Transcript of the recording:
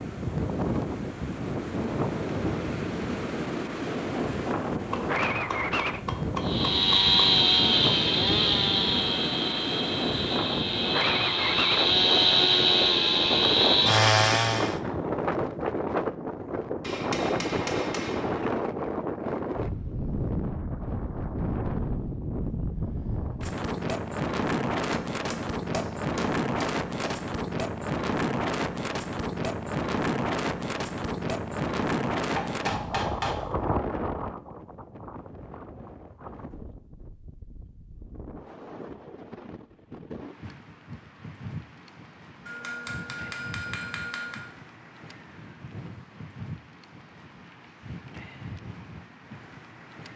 (no speech)